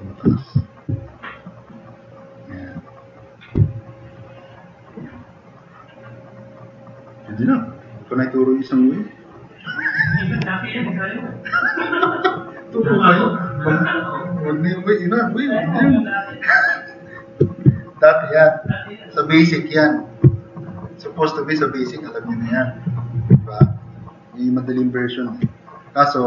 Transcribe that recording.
Jadi na, kung naituro isang way. Turo kayo. Huwag na yung way, way. Dati yan. Sa basic yan. Supposed to be sa basic, alam niyo na yan. Diba? May madaling version. Kaso,